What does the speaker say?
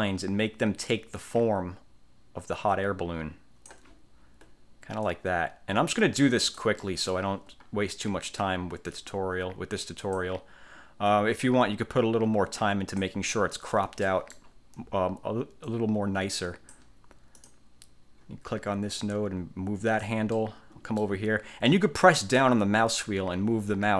and make them take the form of the hot air balloon. Kind of like that. And I'm just going to do this quickly so I don't waste too much time with the tutorial, with this tutorial. If you want, you could put a little more time into making sure it's cropped out a little more nicer. You click on this node and move that handle. Come over here, and you could press down on the mouse wheel and move the mouse